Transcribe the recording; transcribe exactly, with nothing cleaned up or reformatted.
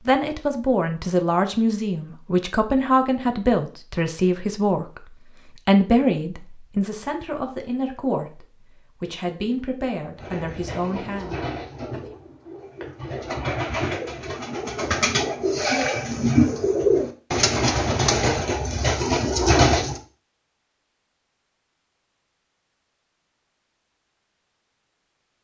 Then it was borne to the large museum which Copenhagen had built to receive his work, and buried in the center of the inner court, which had been prepared under his own hand.